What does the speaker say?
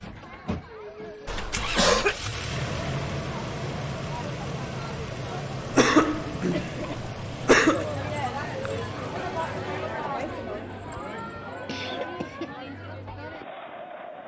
(no speech)